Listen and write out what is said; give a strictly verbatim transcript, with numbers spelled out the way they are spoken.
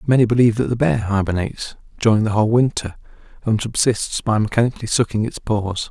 Many believe that the bear hibernates during the whole winter and subsists by mechanically sucking its paws.